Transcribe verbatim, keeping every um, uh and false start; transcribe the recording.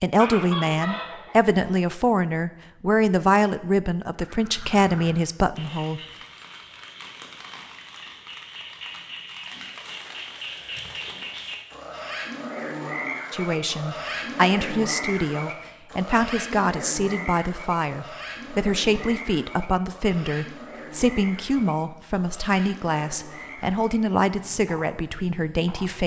An elderly man, evidently a foreigner, wearing the violet ribbon of the French Academy in his buttonhole, I entered his studio and found his goddess seated by the fire, with her shapely feet up on the fender, sipping Kümmel from a tiny glass and holding a lighted cigarette between her dainty fingers.